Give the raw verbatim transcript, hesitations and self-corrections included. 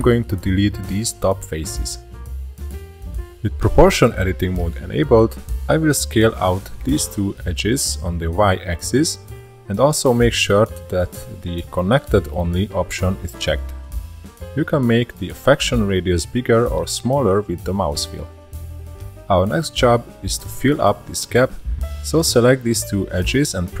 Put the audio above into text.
I'm going to delete these top faces. With proportion editing mode enabled, I will scale out these two edges on the Y-axis and also make sure that the connected only option is checked. You can make the affection radius bigger or smaller with the mouse wheel. Our next job is to fill up this gap, so select these two edges and press